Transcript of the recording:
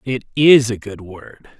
It is a good word.